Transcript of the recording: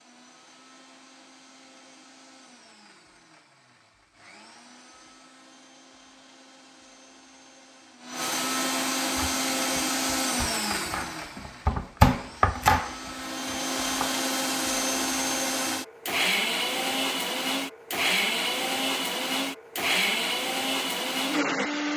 (no speech)